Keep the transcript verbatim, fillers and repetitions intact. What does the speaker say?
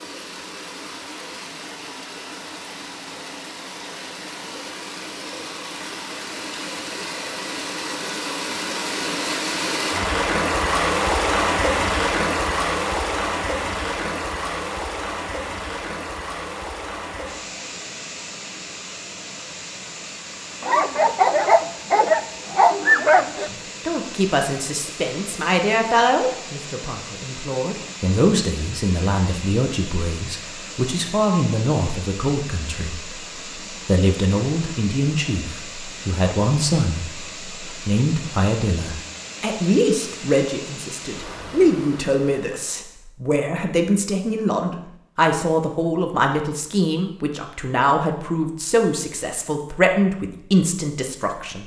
Keep us in suspense, my dear fellow, Mister Parker implored. In those days, in the land of the Ojibways, which is far in the north of the cold country, there lived an old Indian chief who had one son, named Iadilla. At least, Reggie insisted, will you tell me this? Where had they been staying in London? I saw the whole of my little scheme, which up to now had proved so successful, threatened with instant destruction.